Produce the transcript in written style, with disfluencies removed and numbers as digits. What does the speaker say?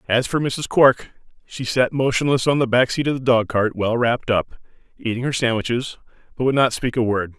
As for Mrs. Quark, she sat motionless on the back seat of the dog cart, well wrapped up, eating her sandwiches, but would not speak a word.